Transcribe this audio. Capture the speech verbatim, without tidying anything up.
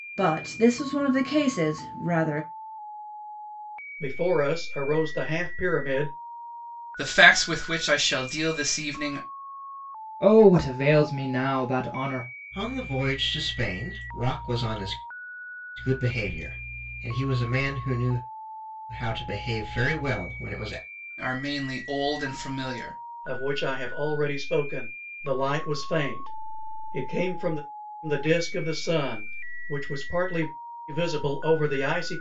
But this was one of the cases, rather. Before us arose the half pyramid. The facts with which I shall deal this evening. Oh, what avails me now that honour? On the voyage to Spain, Rock was on his good behaviour, and he was a man who knew how to behave very well when it was are mainly old and familiar, of which I have already spoken. The light was faint. It came from the, from the disk of the sun, which was partly visible over the icy